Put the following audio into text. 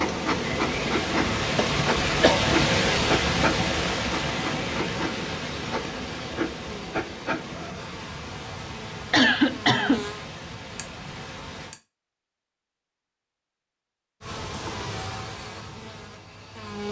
(no speech)